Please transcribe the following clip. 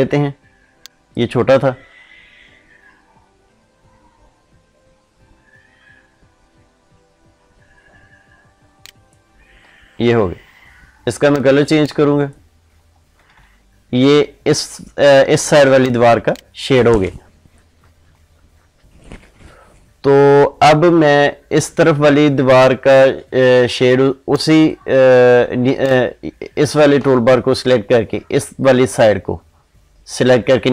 लेते हैं, ये छोटा था, ये हो गया। इसका मैं कलर चेंज करूंगा, ये इस साइड वाली दीवार का शेड हो गया। तो अब मैं इस तरफ वाली दीवार का शेड उसी इस वाले टूल बार को सिलेक्ट करके इस वाली साइड को सिलेक्ट करके